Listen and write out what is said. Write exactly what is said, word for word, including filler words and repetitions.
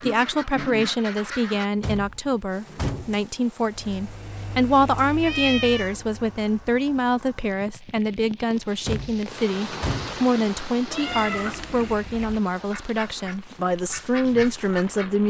The actual preparation of this began in October, nineteen fourteen, and while the army of the invaders was within thirty miles of Paris and the big guns were shaking the city, more than twenty artists were working on the marvelous production. By the stringed instruments of the